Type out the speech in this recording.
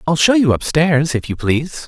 I'll show you upstairs, if you please.